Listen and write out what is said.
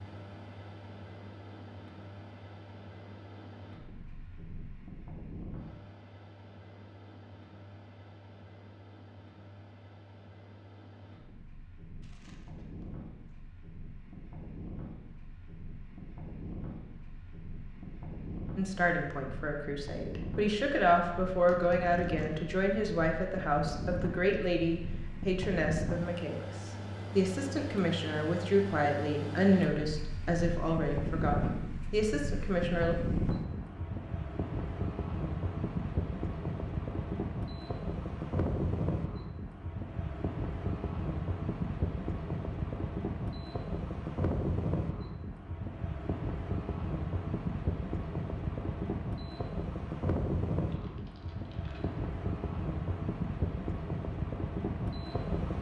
Starting point for a crusade. But he shook it off before going out again to join his wife at the house of the great lady patroness of Michaelis. The assistant commissioner withdrew quietly, unnoticed, as if already forgotten. The assistant commissioner